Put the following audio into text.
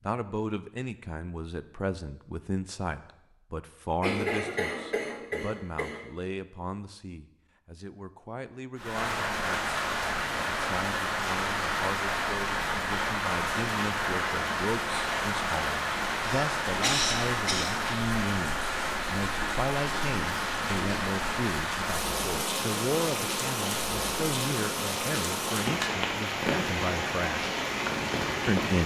Not a boat of any kind was at present within sight, but far in the distance, Budmouth lay upon the sea, as it were quietly regarding the signs of the harbour floated conditioned by a dim network of ropes and spars. Thus the last hours of the afternoon waned, and as the twilight came, they went more freely about the port. The roar of the cannon was so near that Harry, for an instant, was deafened by the crash.